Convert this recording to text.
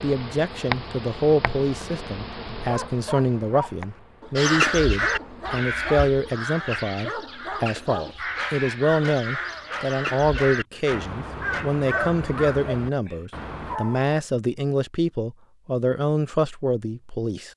The objection to the whole police system, as concerning the ruffian, may be stated, and its failure exemplified, as follows. It is well known that on all great occasions, when they come together in numbers, the mass of the English people are their own trustworthy police.